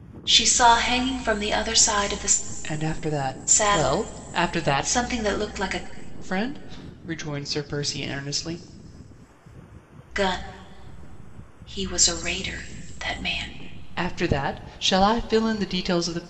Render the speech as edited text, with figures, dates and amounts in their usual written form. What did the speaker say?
she saw hanging from the other side of the "And after that?" "saddle, well, after that?" "something that looked like a friend?" rejoined Sir Percy earnestly. "gun. He was a raider, that man." "After that? Shall I fill in the details of the